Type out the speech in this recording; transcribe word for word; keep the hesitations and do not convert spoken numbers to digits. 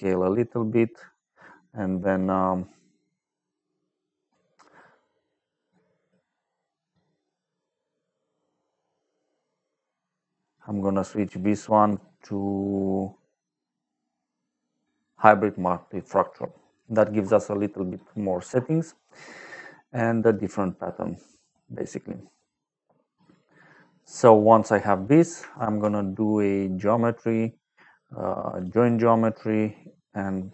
scale a little bit, and then um, I'm gonna switch this one to hybrid multi-fracture. That gives us a little bit more settings and a different pattern, basically. So once I have this, I'm gonna do a geometry, uh, joint geometry, and